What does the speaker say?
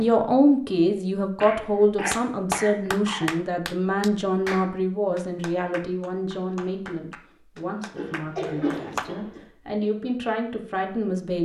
In your own case, you have got hold of some absurd notion that the man John Marbury was in reality one John Maitland, once of Marbury, and you've been trying to frighten Miss Bailey